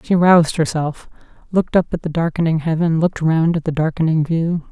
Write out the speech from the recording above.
She roused herself, looked up at the darkening heaven, looked round at the darkening view.